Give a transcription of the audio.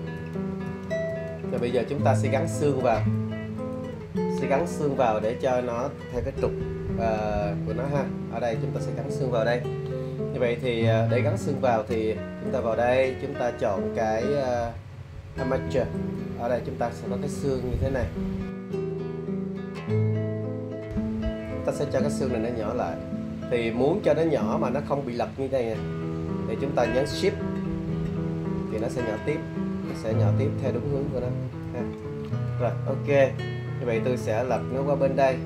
Rồi bây giờ chúng ta sẽ gắn xương vào. Sẽ gắn xương vào để cho nó theo cái trục của nó ha. Ở đây chúng ta sẽ gắn xương vào đây. Như vậy thì để gắn xương vào thì chúng ta vào đây, chúng ta chọn cái armature. Ở đây chúng ta sẽ có cái xương như thế này. Chúng ta sẽ cho cái xương này nó nhỏ lại. Thì muốn cho nó nhỏ mà nó không bị lật như thế này thì chúng ta nhấn Shift thì nó sẽ nhỏ tiếp. Nó sẽ nhỏ tiếp theo đúng hướng của nó ha. Rồi ok. Như vậy tôi sẽ lật nó qua bên đây.